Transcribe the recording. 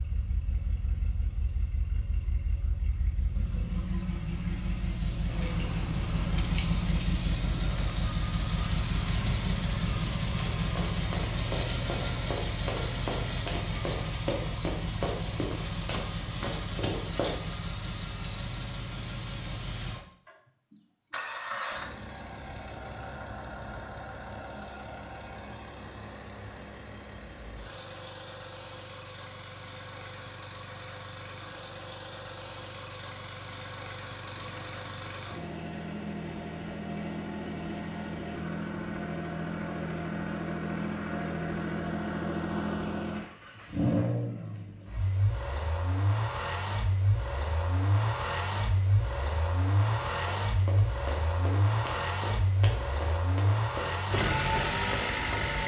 (no speech)